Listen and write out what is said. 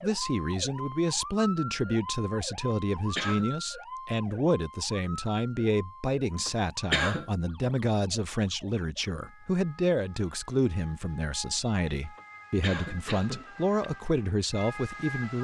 This, he reasoned, would be a splendid tribute to the versatility of his genius, and would at the same time be a biting satire on the demigods of French literature, who had dared to exclude him from their society. He had to confront, Laura acquitted herself with even greater